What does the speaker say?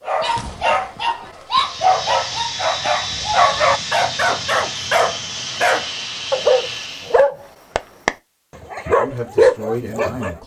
You have destroyed an iron.